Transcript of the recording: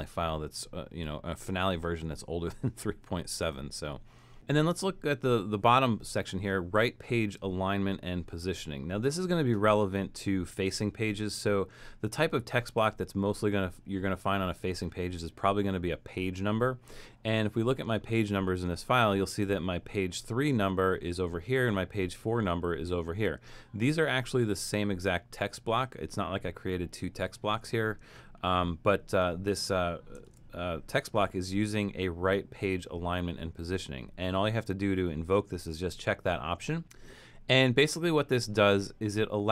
file that's a Finale version that's older than 3.7. So, and then let's look at the bottom section here, right page alignment and positioning. Now this is going to be relevant to facing pages. So the type of text block that's mostly you're going to find on a facing pages is probably going to be a page number. And if we look at my page numbers in this file, you'll see that my page 3 number is over here and my page 4 number is over here. These are actually the same exact text block. It's not like I created 2 text blocks here, but this text block is using a right page alignment and positioning. And all you have to do to invoke this is just check that option. And basically what this does is it allows